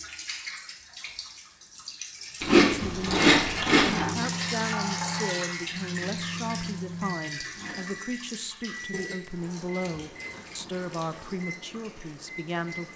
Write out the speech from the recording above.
The outstanding form became less sharply defined as the creature stooped to the opening below. Sturbar premature piece began to